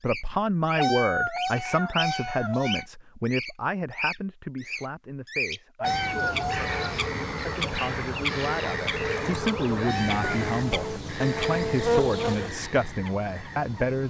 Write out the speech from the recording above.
But upon my word, I sometimes have had moments when if I had happened to be slapped in the face, I should have been positively glad of it. He simply would not be humble, and clanked his sword in a disgusting way. That better